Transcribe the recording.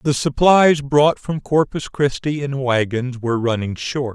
The supplies brought from Corpus Christi in wagons were running short.